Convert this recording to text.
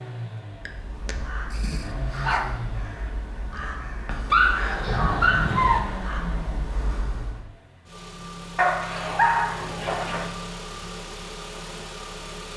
(no speech)